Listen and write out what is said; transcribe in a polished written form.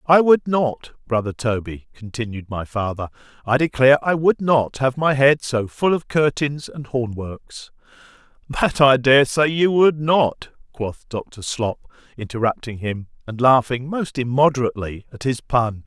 "I would not, brother Toby," continued my father. "I declare I would not have my head so full of curtains and hornworks." "That I dare say you would not," quoth Dr. Slop, interrupting him, and laughing most immoderately at his pun.